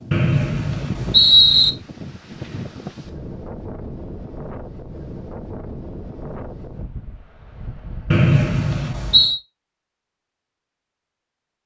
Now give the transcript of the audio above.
(no speech)